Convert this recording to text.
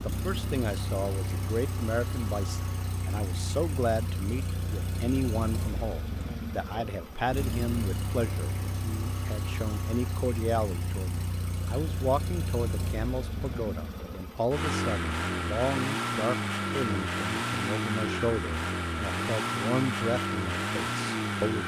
The first thing I saw was a great American bison, and I was so glad to meet with anyone from home that I'd have patted him with pleasure if he had shown any cordiality toward me. I was walking toward the Camel's Pagoda when all of a sudden a long, dark spring came over my shoulder, and I felt warm breath in my face. With